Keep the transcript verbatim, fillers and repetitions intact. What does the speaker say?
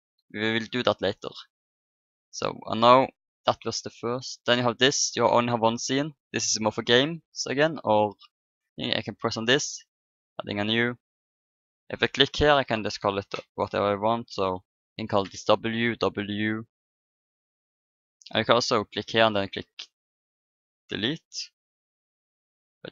We will do that later. So, and now that was the first. Then you have this, you only have one scene. This is more for games again, or I can press on this, adding a new. If I click here, I can just call it whatever I want. So I can call this W, W. I can also click here and then click delete. But